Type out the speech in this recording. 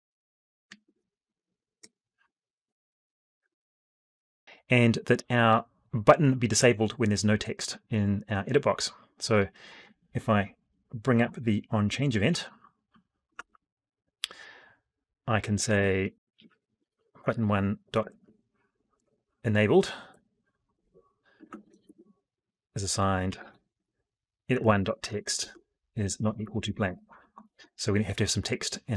and that our button be disabled when there's no text in our edit box. So if I bring up the onChange event, I can say button1.enabled is assigned edit1.text is not equal to blank. So we have to have some text